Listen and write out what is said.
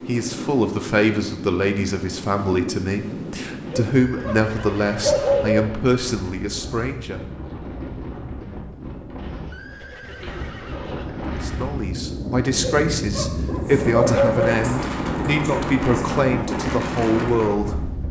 He is full of the favours of the ladies of his family to me, to whom nevertheless I am personally a stranger. His follies, my disgraces, if they are to have an end, need not be proclaimed to the whole world.